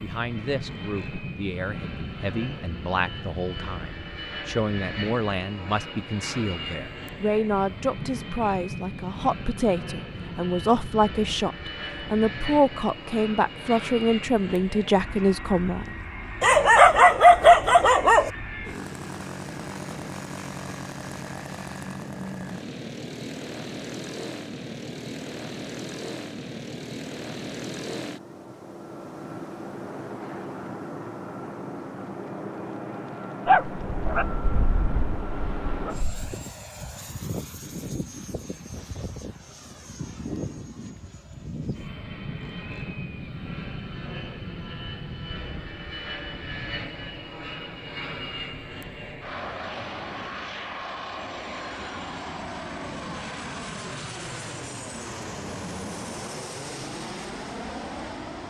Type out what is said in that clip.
Behind this group, the air had been heavy and black the whole time, showing that more land must be concealed there. Reynard dropped his prize like a hot potato and was off like a shot, and the poor cock came back fluttering and trembling to Jack and his comrade.